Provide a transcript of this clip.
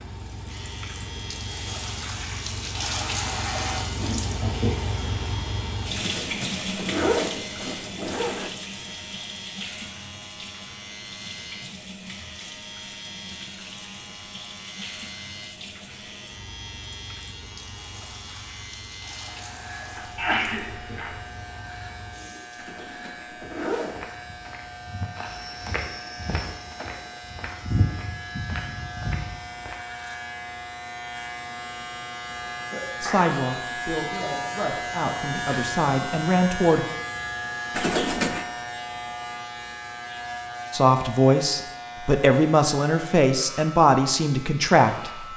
Sidewalk. Bill Red rushed out from the other side and ran toward her. Soft voice, but every muscle in her face and body seemed to contract.